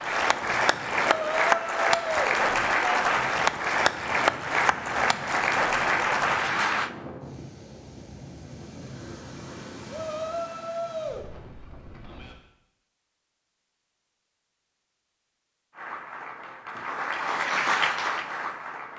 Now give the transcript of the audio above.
(no speech)